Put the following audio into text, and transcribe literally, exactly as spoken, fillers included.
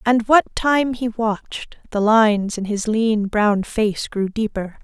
And what time he watched, the lines in his lean brown face grew deeper.